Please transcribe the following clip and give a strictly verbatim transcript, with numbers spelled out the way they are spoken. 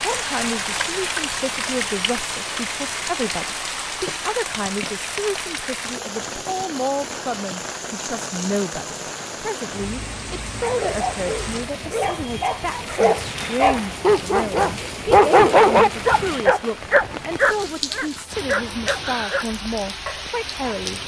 One kind is the silly simplicity of the rustic who trusts everybody. The other kind is the silly simplicity of the poor moral clubman who trusts nobody. Presently, it further occurred to me that the Suddenwood's back in a strange way. He gave him a curious look, and twirled what he considered his moustache once more, quite airily.